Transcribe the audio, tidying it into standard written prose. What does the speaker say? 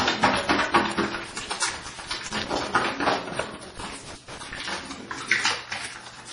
(no speech)